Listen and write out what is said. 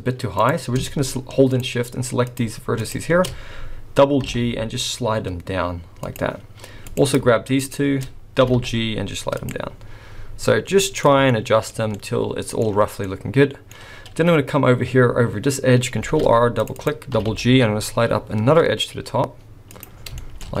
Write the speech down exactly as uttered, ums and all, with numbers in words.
a bit too high. So we're just going to hold in shift and select these vertices here, double G and just slide them down like that. Also grab these two, double G and just slide them down. So just try and adjust them till it's all roughly looking good. Then I'm going to come over here over this edge, control R, double click, double G, and I'm going to slide up another edge to the top,